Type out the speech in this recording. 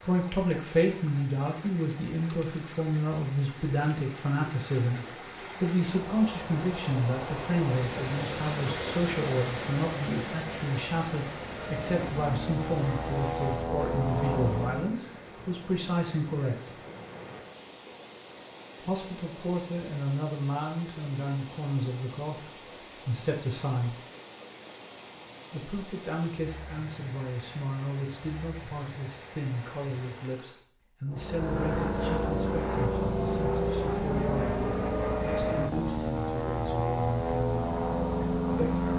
For public faith in Gaddafi was the imperfect formula of his pedantic fanaticism, but the subconscious conviction that the framework of an established social order cannot be effectually shattered except by some form of collective or individual violence was precise and correct. Hospital porter and another man turned down the corners of the cloth and stepped aside. The perfect amicus answered by a smile which did not part his thin, colorless lips, and the celebrated chief inspector felt a sense of superiority which induced him to raise a warning finger. "Victor,"